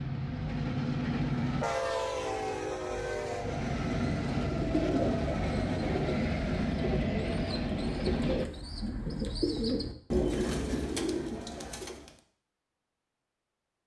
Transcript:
(no speech)